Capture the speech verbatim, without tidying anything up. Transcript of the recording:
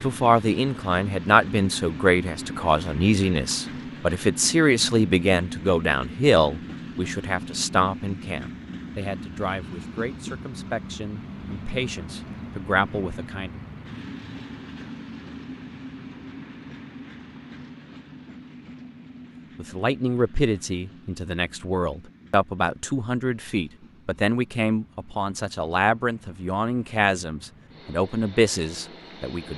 So far the incline had not been so great as to cause uneasiness, but if it seriously began to go downhill, we should have to stop and camp. They had to drive with great circumspection and patience to grapple with a kind of with lightning rapidity into the next world, up about two hundred feet, but then we came upon such a labyrinth of yawning chasms and open abysses that we could